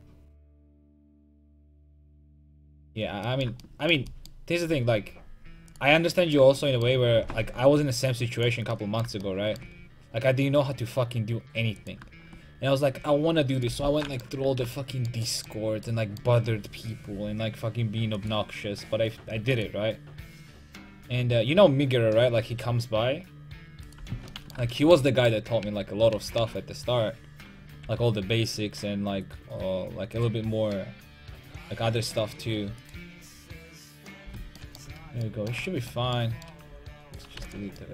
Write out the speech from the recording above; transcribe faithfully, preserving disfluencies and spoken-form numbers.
Yeah, I mean, I mean, here's the thing. Like, I understand you also in a way where, like, I was in the same situation a couple months ago, right? Like, I didn't know how to fucking do anything. And I was like, I want to do this. So I went, like, through all the fucking Discord and, like, bothered people and, like, fucking being obnoxious. But I, I did it, right? And, uh, you know Migura, right? Like, he comes by. Like, he was the guy that taught me, like, a lot of stuff at the start. Like, all the basics and, like, uh, like, a little bit more, like, other stuff, too. There we go. It should be fine. Let's just delete it.